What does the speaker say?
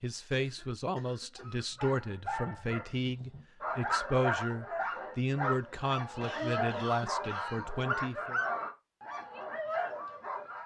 His face was almost distorted from fatigue, exposure, the inward conflict that had lasted for 24 hours.